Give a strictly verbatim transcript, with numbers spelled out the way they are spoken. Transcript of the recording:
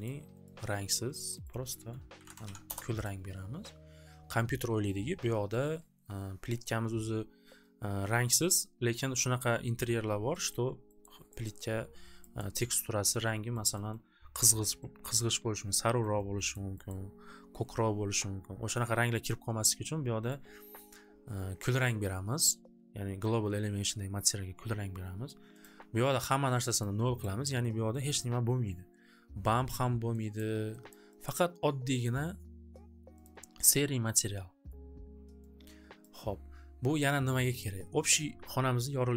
Ya'ni rangsiz, prosta mana kul rang beramiz. Kompyuter o'ylaydiki, bu yoqda plitkamiz o'zi rangsiz, lekin shunaqa interyerlar bor, что plitka teksturasi, rangi masalan qizg'ish qizg'ish bo'lishi mumkin, sariqroq bo'lishi mumkin, ko'kroq bo'lishi mumkin. O'shanaqa ranglar kirib qolmasligi uchun bu yoqda kul rang beramiz. Ya'ni Global Illuminationdagi materialga kul rang beramiz. Bu yoqda hamma narsasini nol qilamiz, ya'ni bu yoqda hech nima bo'lmaydi. Bump ham bo'lmaydi. Faqat oddiygina seri material. Xo'p, bu yana nimaga kerak? Общий xonamizni